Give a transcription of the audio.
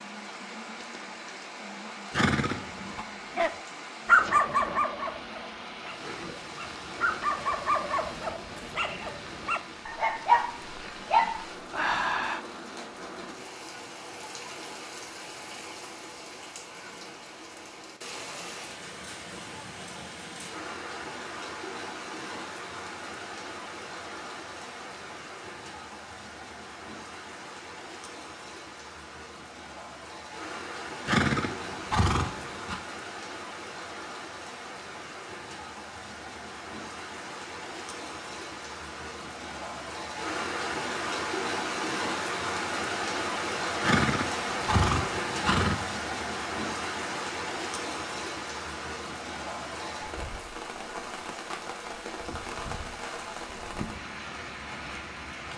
(no speech)